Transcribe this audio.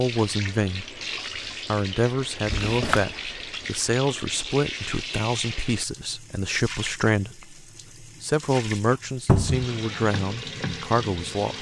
All was in vain. Our endeavors had no effect. The sails were split into 1,000 pieces, and the ship was stranded. Several of the merchants and seamen were drowned, and the cargo was lost.